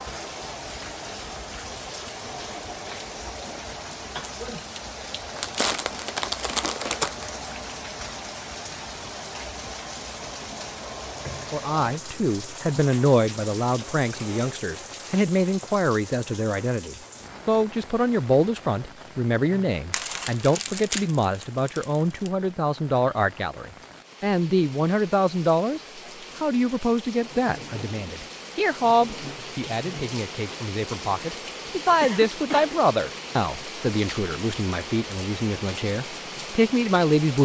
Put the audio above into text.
For I, too, had been annoyed by the loud pranks of the youngsters, and had made inquiries as to their identity. So just put on your boldest front, remember your name, and don't forget to be modest about your own $200,000 art gallery. And the $100,000? How do you propose to get that? I demanded. Here, Hob, he added, taking a cake from his apron pocket. Divide this with thy brother. Now, said the intruder, loosening my feet and releasing me from my chair, take me to my lady's boudoir.